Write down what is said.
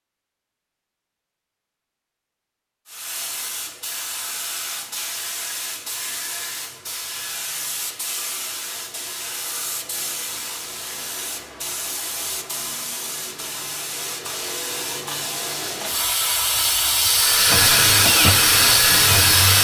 (no speech)